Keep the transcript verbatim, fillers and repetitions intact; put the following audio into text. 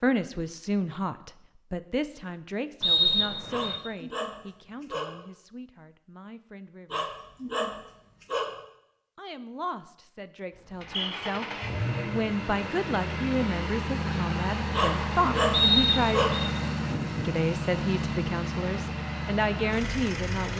furnace was soon hot, but this time Drakestail was not so afraid. He counted on his sweetheart, my friend River. I am lost, said Drakestail to himself, when by good luck he remembers his comrade, Red Fox, and he cries, "Today," said he to the counselors, "and I guarantee that not